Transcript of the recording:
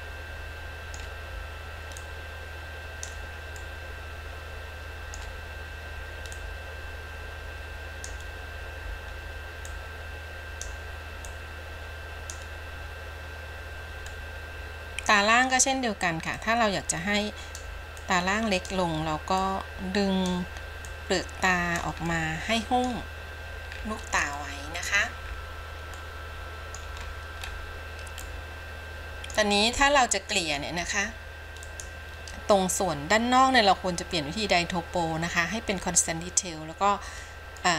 ตาล่างก็เช่นเดียวกันค่ะถ้าเราอยากจะให้ตาล่างเล็กลงเราก็ดึงเปลือกตาออกมาให้หุ้มลูกตาไว้นะคะตอนนี้ถ้าเราจะเกลี่ยเนี่ยนะคะตรงส่วนด้านนอกเนี่ยเราควรจะเปลี่ยนวิธีไดโทโปนะคะให้เป็น constant detail แล้วก็